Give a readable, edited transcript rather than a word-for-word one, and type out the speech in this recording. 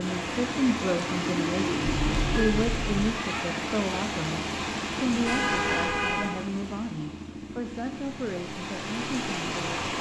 Nutrition growth and generation will work beneath the surface so often can be exercised by the heavenly body. For such operations are